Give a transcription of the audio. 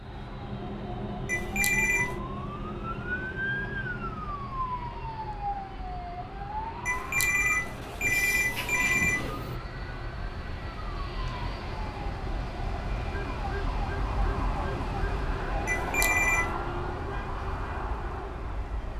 (no speech)